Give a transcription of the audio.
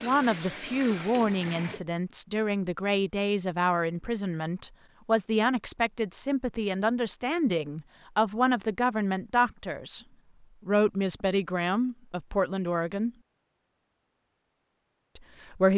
One of the few warning incidents during the grey days of our imprisonment was the unexpected sympathy and understanding of one of the government doctors, wrote Miss Betty Graham of Portland, Oregon, where